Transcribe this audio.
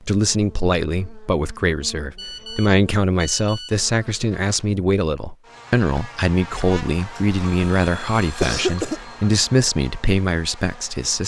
After listening politely, but with great reserve, in my encounter myself, this sacristan asked me to wait a little. General eyed me coldly, greeted me in rather haughty fashion, and dismissed me to pay my respects to his sister.